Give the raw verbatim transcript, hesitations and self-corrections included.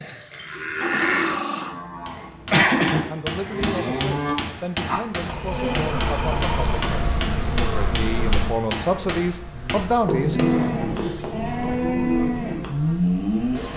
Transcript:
Andando aqui do lado da switch. Then behind them was a growing pop-up Republic presence, whether it be in the form of subsidies or bounties.